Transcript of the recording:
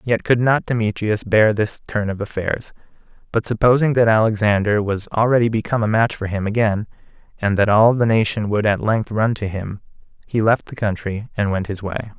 Yet could not Demetrius bear this turn of affairs. But supposing that Alexander was already become a match for him again, and that all the nation would at length run to him, he left the country and went his way.